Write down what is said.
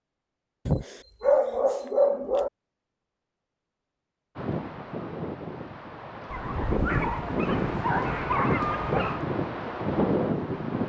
(no speech)